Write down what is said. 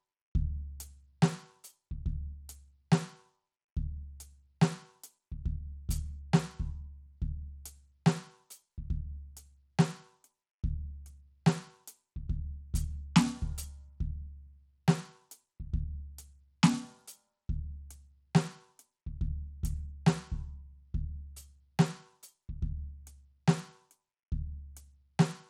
(no speech)